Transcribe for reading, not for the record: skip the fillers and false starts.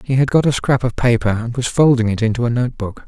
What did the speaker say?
He had got a scrap of paper and was folding it into a notebook.